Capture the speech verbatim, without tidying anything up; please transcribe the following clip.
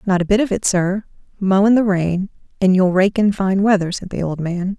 "Not a bit of it, sir. Mow in the rain, and you'll rake in fine weather," said the old man.